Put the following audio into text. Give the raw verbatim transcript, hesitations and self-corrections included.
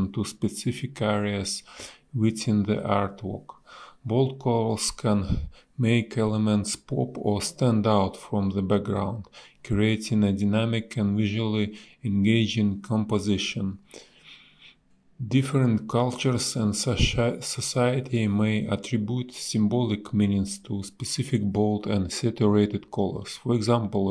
to specific areas within the artwork. Bold colors can make elements pop or stand out from the background, creating a dynamic and visually engaging composition. Different cultures and society may attribute symbolic meanings to specific bold and saturated colors. For example,